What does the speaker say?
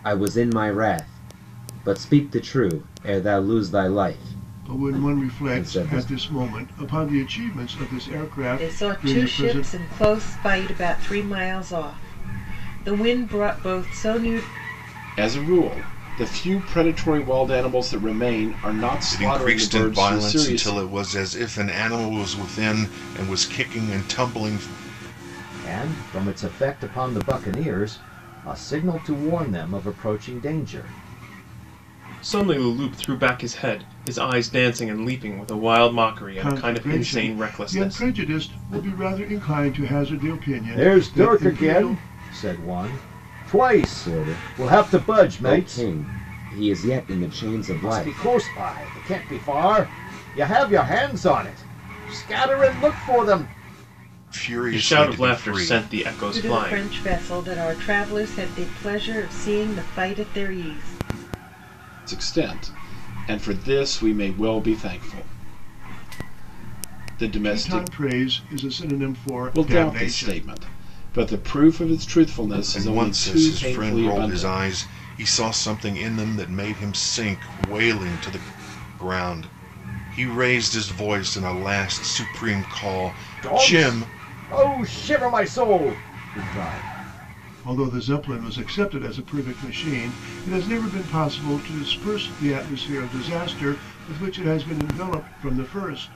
I was in my wrath. But speak the true, ere thou lose thy life. When one reflects at this moment upon the achievements of this aircraft... They saw two ships in close fight about 3 miles off. The wind brought both so near... As a rule, the few predatory wild animals that remain are not slaughtering the birds. It increased in violence until it was as if an animal was within and was kicking and tumbling. And, from its effect upon the buccaneers, a signal to warn them of approaching danger. Suddenly Leloup threw back his head, his eyes dancing and leaping with a wild mockery and a kind of insane recklessness. The unprejudiced will be rather inclined to hazard the opinion... There's Dirk again, said one. Twice, we'll have to budge, mates. Oh, King, he is yet in the chains of life. Must be close by, it can't be far. You have your hands on it. Scatter and look for them. Furiously, a shout of laughter sent the echoes flying. To the French vessel that our travelers had the pleasure of seeing the fight at their ease. Its extent, and for this we may well be thankful. The domestic praise is a synonym for will doubt this statement, but the proof of its truthfulness is only too painfully abundant. His friend rolled his eyes, he saw something in them that made him sink, wailing to the ground. He raised his voice in a last supreme call. Dogs? Jim! Oh, shiver my soul! He cried. Although the Zeppelin was accepted as a perfect machine, it has never been possible to disperse the atmosphere of disaster with which it has been enveloped from the first.